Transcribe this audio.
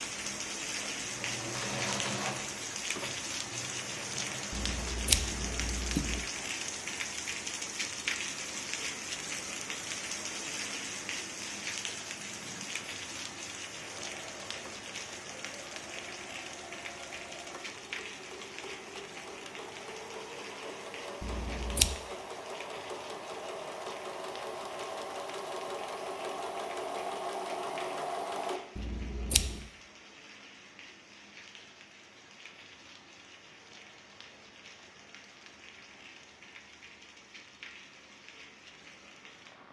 (no speech)